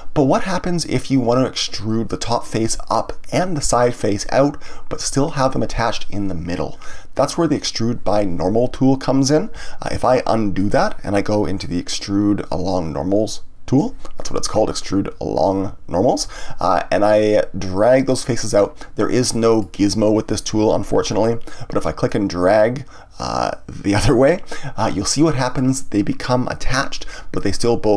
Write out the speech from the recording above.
But what happens if you want to extrude the top face up and the side face out, but still have them attached in the middle? That's where the extrude by normal tool comes in. If I undo that and I go into the extrude along normals tool, that's what it's called, extrude along normals, and I drag those faces out. There is no gizmo with this tool, unfortunately, but if I click and drag the other way, you'll see what happens. They become attached, but they still both